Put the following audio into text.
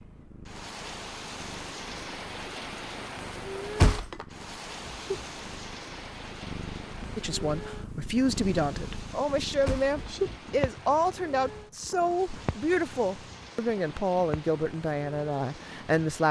HS1 refused to be daunted. Oh, Miss Shirley, ma'am, it has all turned out so beautiful. And Paul and Gilbert and Diana and I and Miss